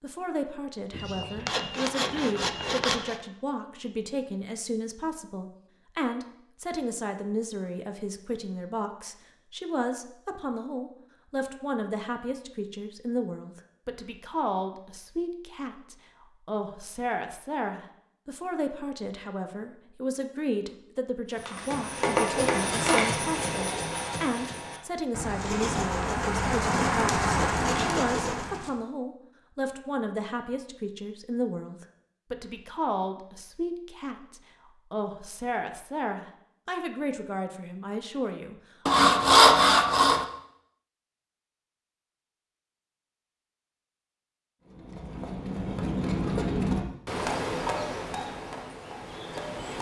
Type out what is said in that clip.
Before they parted, however, it was agreed that the projected walk should be taken as soon as possible, and, setting aside the misery of his quitting their box, she was, upon the whole, left one of the happiest creatures in the world. But to be called a sweet cat! Oh, Sarah, Sarah! Before they parted, however, it was agreed that the projected walk should be taken as soon as possible, and, setting aside the misery of his quitting their box, she was, upon the whole, left one of the happiest creatures in the world. But to be called a sweet cat! Oh, Sarah, Sarah! I have a great regard for him, I assure you.